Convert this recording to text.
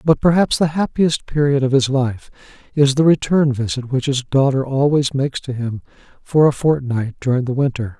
But perhaps the happiest period of his life is the return visit which his daughter always makes to him for a fortnight during the winter.